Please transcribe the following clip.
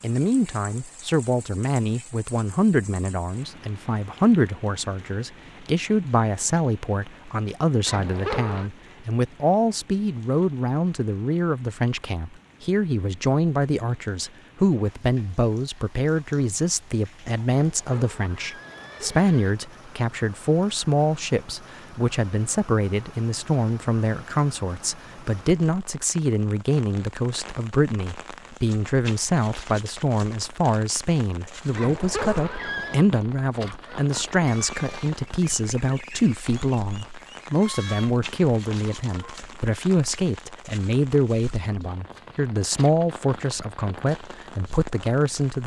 In the meantime, Sir Walter Manny, with 100 men-at-arms and 500 horse archers, issued by a sallyport on the other side of the town, and with all speed rode round to the rear of the French camp. Here he was joined by the archers, who with bent bows prepared to resist the advance of the French. The Spaniards captured 4 small ships, which had been separated in the storm from their consorts, but did not succeed in regaining the coast of Brittany, being driven south by the storm as far as Spain. The rope was cut up and unraveled, and the strands cut into pieces about 2 feet long. Most of them were killed in the attempt, but a few escaped and made their way to Hennebon, entered the small fortress of Conquet, and put the garrison to